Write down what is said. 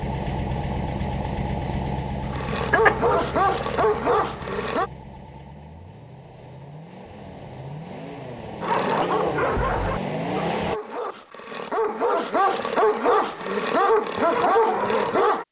(no speech)